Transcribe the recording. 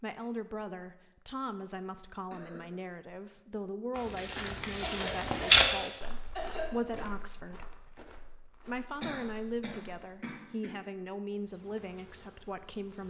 My elder brother, Tom as I must call him in my narrative, though the world I think knows him best as Adolphus, was at Oxford. My father and I lived together, he having no means of living except what came from